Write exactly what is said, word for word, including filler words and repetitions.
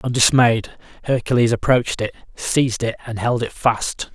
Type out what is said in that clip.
Undismayed, Hercules approached it, seized it and held it fast.